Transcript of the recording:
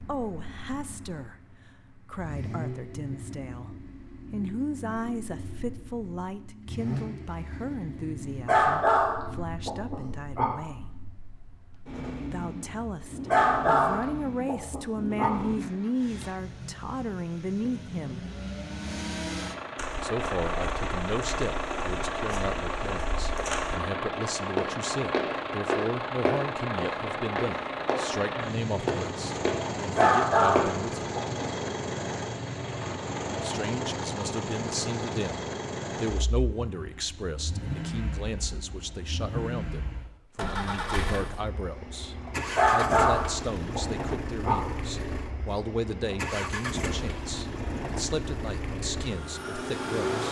"Oh, Hester," cried Arthur Dimmesdale, in whose eyes a fitful light kindled by her enthusiasm flashed up and died away. "Thou tellest of running a race to a man whose knees are tottering beneath him." "So far, I've taken no step towards carrying out your plans, and have but listened to what you said. Therefore, no harm can yet have been done. Strike my name off the list, and forget that I've been with you." Strange as must have been the scene to them, there was no wonder expressed in the keen glances which they shot around them from underneath their dark eyebrows. Like flat stones, they cooked their meals, whiled away the day by games of chance, and slept at night on skins of thick rugs.